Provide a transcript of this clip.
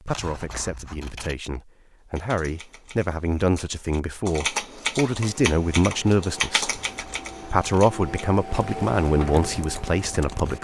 Pateroff accepted the invitation, and Harry, never having done such a thing before, ordered his dinner with much nervousness. Pateroff would become a public man when once he was placed in a public